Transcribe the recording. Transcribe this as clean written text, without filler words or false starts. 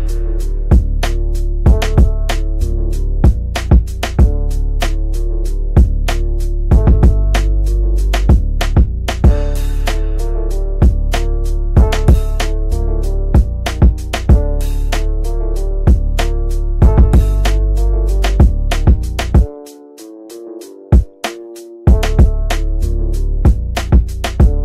(no speech)